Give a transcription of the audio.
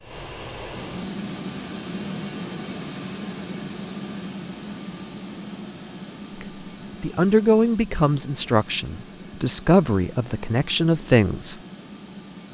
The undergoing becomes instruction, discovery of the connection of things.